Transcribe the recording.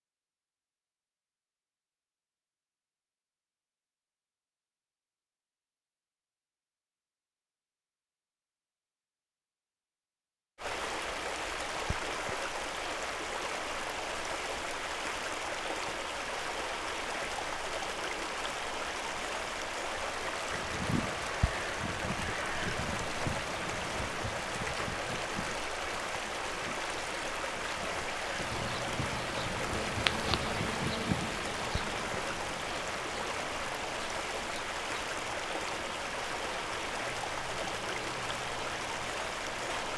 (no speech)